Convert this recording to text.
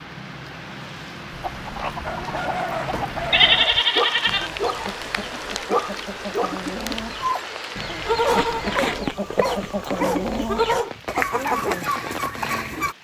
(no speech)